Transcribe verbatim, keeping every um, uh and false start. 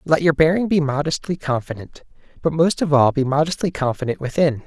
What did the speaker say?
Let your bearing be modestly confident, but most of all be modestly confident within.